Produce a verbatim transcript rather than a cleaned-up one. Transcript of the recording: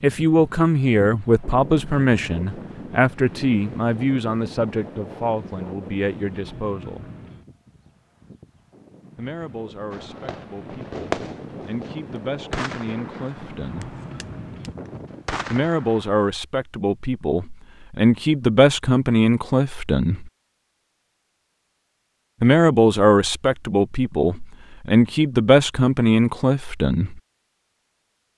If you will come here, with Papa's permission, after tea, my views on the subject of Falkland will be at your disposal. The Marrables are respectable people, and keep the best company in Clifton. The Marrables are respectable people, and keep the best company in Clifton. The Marrables are respectable people, and keep the best company in Clifton.